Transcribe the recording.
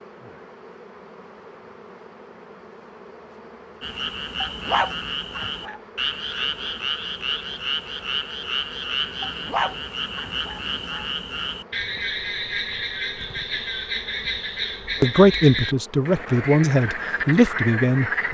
With great impetus directly at one's head, lifting again,